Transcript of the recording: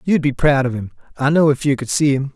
You'd be proud of him. I know if you could see him.